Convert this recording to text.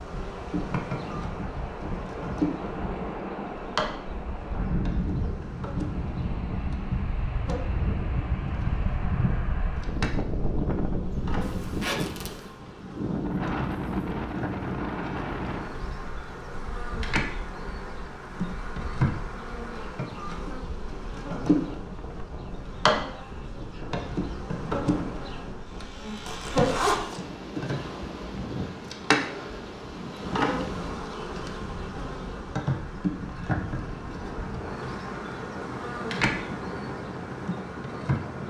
(no speech)